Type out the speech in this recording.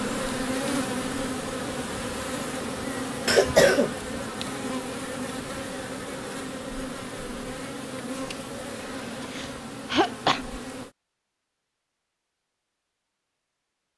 (no speech)